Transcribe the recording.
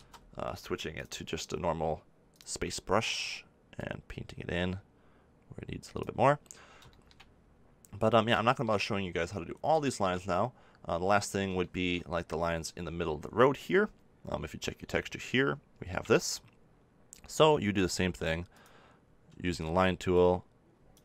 switching it to just a normal space brush and painting it in where it needs a little bit more. But yeah, I'm not going to bother showing you guys how to do all these lines now. The last thing would be like the lines in the middle of the road here. If you check your texture here, we have this. So you do the same thing using the line tool,